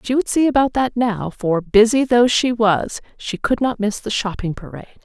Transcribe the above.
She would see about that now, for busy though she was, she could not miss the shopping parade.